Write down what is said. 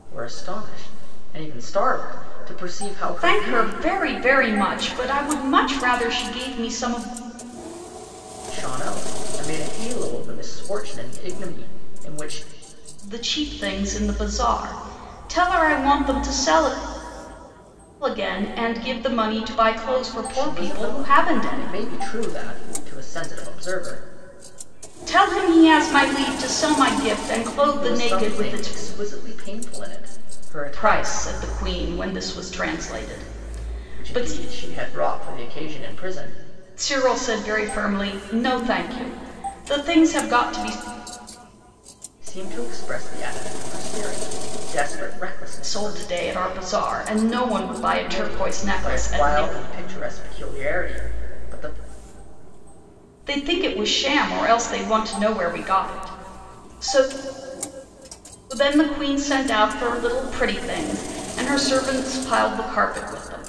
were astonished, and even startled, to perceive how... Thank her very, very much, but I would much rather she gave me some of... Shone out, and made a halo of the misfortune and ignominy in which... the cheap things in the bazaar. Tell her I want them to sell it again, and give the money to buy clothes for poor people who haven't any. It may be true that, to a sensitive observer... Tell him he has my leave to sell my gift and clothe the naked with its... exquisitely painful in it. Her price, said the Queen when this was translated. Which but indeed she had brought for the occasion in prison. Cyril said very firmly, no thank you. The things have got to be... seemed to express the attitude of her spirit. Desperate recklessness. Sold today at our bazaar, and no one would buy a turquoise necklace at wild and picturesque peculiarity. But the... they'd think it was sham, or else they'd want to know where we got it. So then the Queen sent out for little pretty things, and her servants piled the carpet with them.